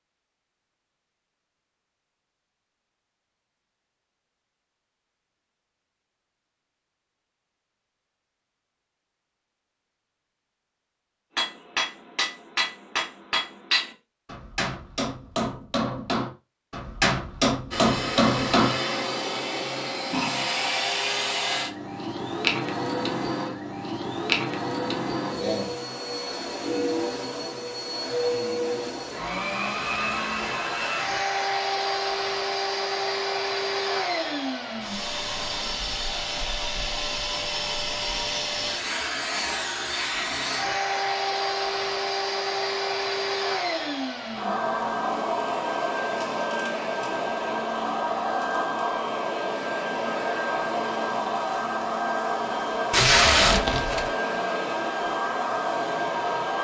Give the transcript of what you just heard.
(no speech)